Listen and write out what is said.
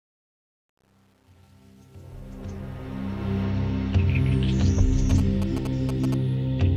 (no speech)